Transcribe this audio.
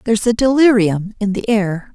There's a delirium in the air.